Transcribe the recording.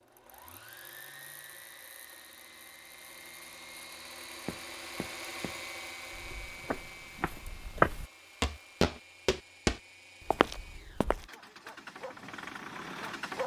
(no speech)